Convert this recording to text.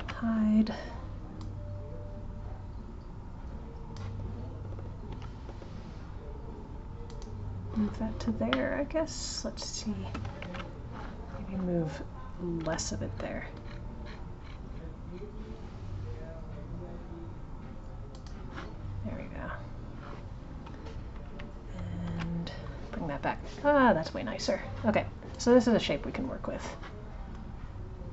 hide. Move that to there, I guess. Let's see. Maybe move less of it there. There we go. And bring that back. Ah, that's way nicer. Okay, so this is a shape we can work with.